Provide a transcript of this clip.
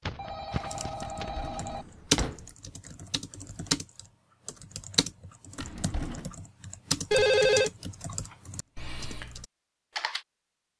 (no speech)